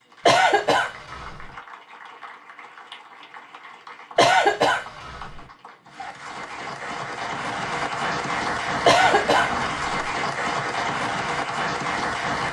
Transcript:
(no speech)